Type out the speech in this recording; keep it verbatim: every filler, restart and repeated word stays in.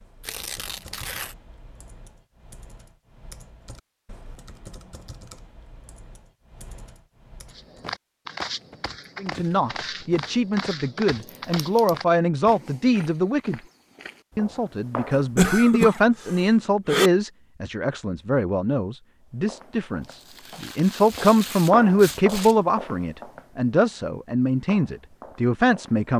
Bring to naught the achievements of the good, and glorify and exalt the deeds of the wicked. Insulted, because between the offense and the insult there is, as your excellence very well knows, this difference. The insult comes from one who is capable of offering it, and does so, and maintains it. The offense may come